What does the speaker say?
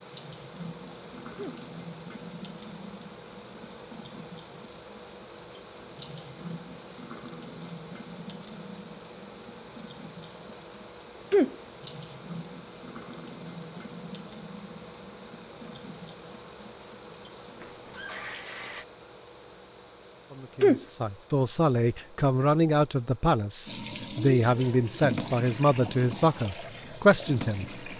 From the king's sight, saw Saleh come running out of the palace. They, having been sent by his mother to his succor, questioned him